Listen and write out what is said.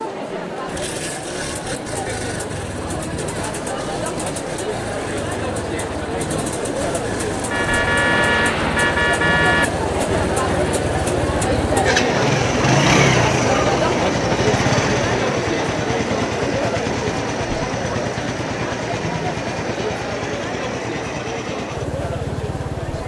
(no speech)